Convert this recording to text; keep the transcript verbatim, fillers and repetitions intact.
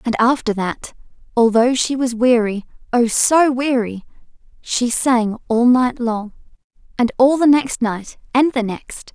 And after that, although she was weary, oh so weary, she sang all night long. And all the next night, and the next,